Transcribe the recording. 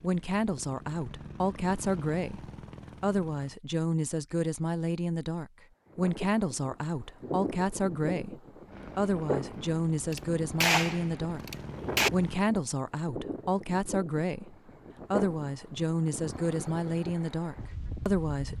When candles are out, all cats are grey. Otherwise, Joan is as good as my lady in the dark. When candles are out, all cats are grey. Otherwise, Joan is as good as my lady in the dark. When candles are out, all cats are grey. Otherwise, Joan is as good as my lady in the dark. Otherwise,